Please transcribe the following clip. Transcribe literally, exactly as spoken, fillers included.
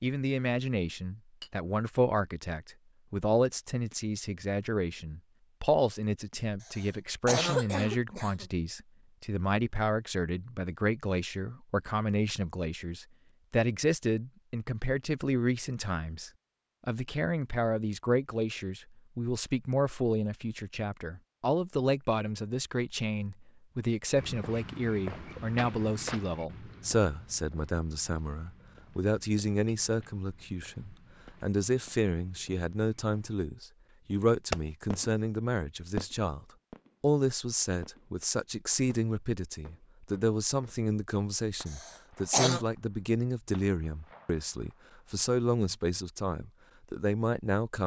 Even the imagination, that wonderful architect, with all its tendencies to exaggeration, palls in its attempt to give expression in measured quantities to the mighty power exerted by the great glacier or combination of glaciers that existed in comparatively recent times. Of the carrying power of these great glaciers we will speak more fully in a future chapter. All of the lake bottoms of this great chain, with the exception of Lake Erie, are now below sea level. "Sir," said Madame de Samarez, without using any circumlocution, and as if fearing she had no time to lose, "you wrote to me concerning the marriage of this child." All this was said with such exceeding rapidity that there was something in the conversation that seemed like the beginning of delirium, seriously, for so long a space of time, that they might now come